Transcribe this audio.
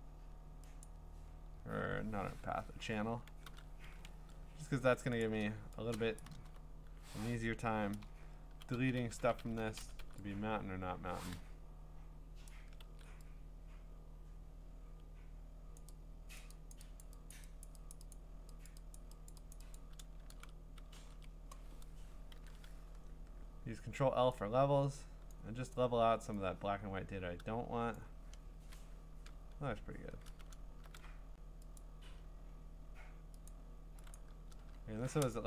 or not a path, a channel, just because that's going to give me a little bit an easier time deleting stuff from this to be mountain or not mountain. Use Control L for levels and just level out some of that black and white data I don't want. Oh, that's pretty good. And this was